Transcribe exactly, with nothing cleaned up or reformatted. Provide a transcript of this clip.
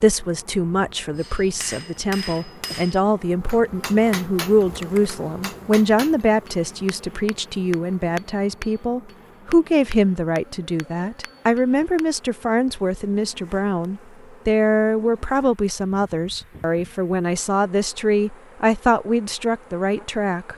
This was too much for the priests of the temple and all the important men who ruled Jerusalem. When John the Baptist used to preach to you and baptize people, who gave him the right to do that? I remember Mister Farnsworth and Mister Brown. There were probably some others. Sorry for when I saw this tree, I thought we'd struck the right track.